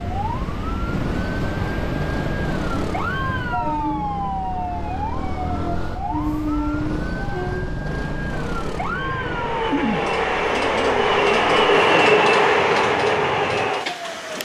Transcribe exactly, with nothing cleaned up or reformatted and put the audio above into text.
(no speech)